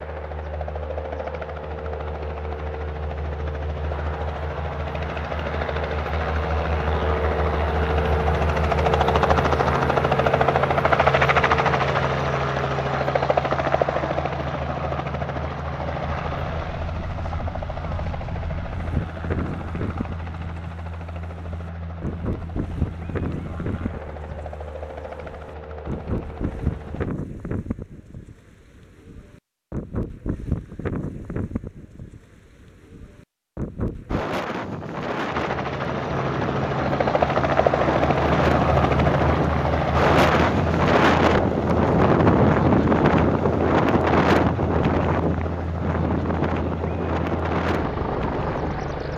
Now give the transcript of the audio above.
(no speech)